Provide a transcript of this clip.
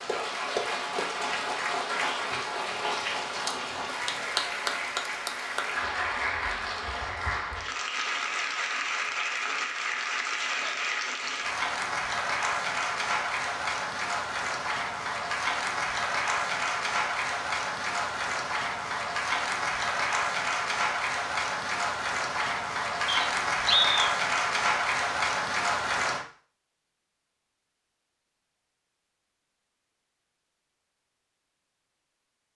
(no speech)